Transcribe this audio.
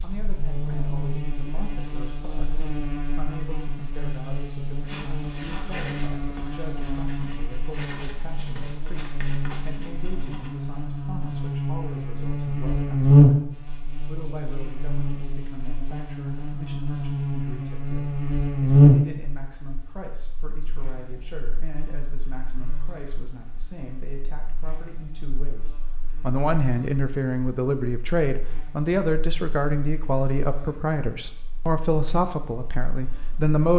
On the other hand, when you're always in the market for those products, unable to compare values of different kinds, judge constantly according to the passion of the priest, and engaging in dishonest commerce, which always results in wealth transfer. Little by little, the government will become manufacturer, commission merchant, and retail dealer. It needed a maximum price for each variety of sugar, and as this maximum price was not the same, they attacked property in two ways. On the one hand, interfering with the liberty of trade, on the other, disregarding the equality of proprietors. More philosophical, apparently, than the mode